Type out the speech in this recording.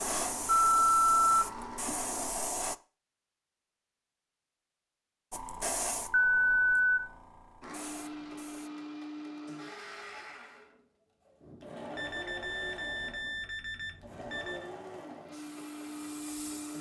(no speech)